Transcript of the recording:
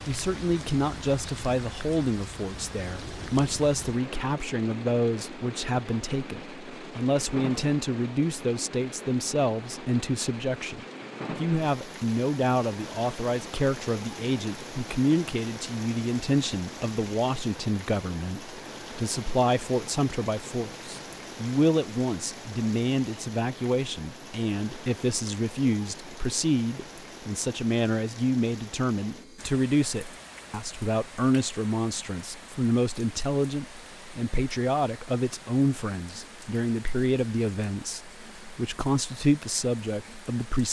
We certainly cannot justify the holding of forts there, much less the recapturing of those which have been taken, unless we intend to reduce those states themselves into subjection. You have no doubt of the authorized character of the agent who communicated to you the intention of the Washington government to supply Fort Sumter by force. You will at once demand its evacuation, and, if this is refused, proceed, in such a manner as you may determine, to reduce it, asked without earnest remonstrance from the most intelligent and patriotic of its own friends during the period of the events which constitute the subject of the preceding